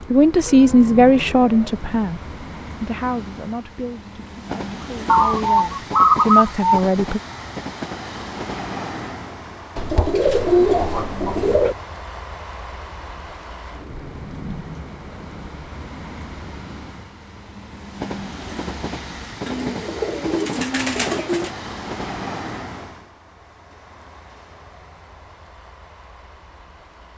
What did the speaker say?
The winter season is very short in Japan, and the houses are not built to keep out the cold very well, as you must have already